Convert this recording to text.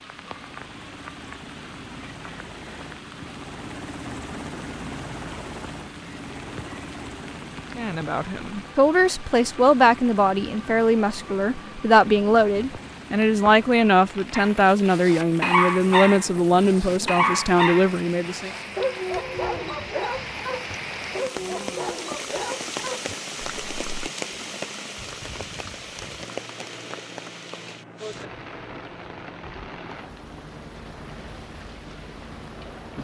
And about him. Shoulders placed well back in the body and fairly muscular, without being loaded. And it is likely enough that 10,000 other young men within the limits of the London Post Office town delivery made the same.